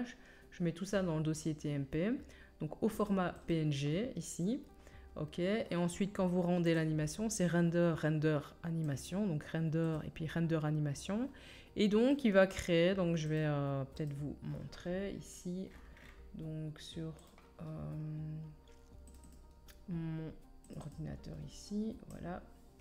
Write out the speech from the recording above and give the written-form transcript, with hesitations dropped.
Je mets tout ça dans le dossier TMP, donc au format PNG ici. Ok, et ensuite quand vous rendez l'animation, c'est render animation, donc render et puis render animation. Et donc il va créer, donc je vais peut-être vous montrer ici, donc sur mon ordinateur ici, voilà.